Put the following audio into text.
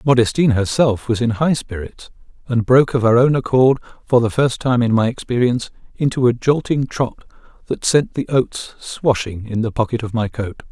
Modestine herself was in high spirits, and broke of her own accord, for the first time in my experience, into a jolting trot that sent the oats swashing in the pocket of my coat.